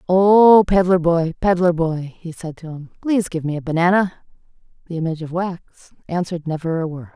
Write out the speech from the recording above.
"Oh, peddler boy," he said to him, "please give me a banana." The image of wax answered never a word.